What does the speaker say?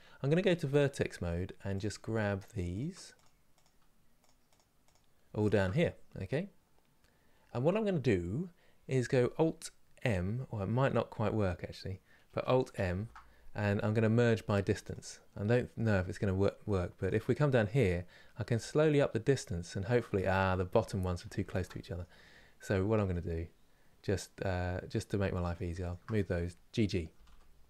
I'm going to go to vertex mode and just grab these all down here, okay? And what I'm going to do is go Alt-M, or it might not quite work actually, but Alt-M, and I'm going to merge by distance. I don't know if it's going to work, but if we come down here, I can slowly up the distance, and hopefully, the bottom ones are too close to each other. So what I'm going to do, just to make my life easier, I'll move those, GG.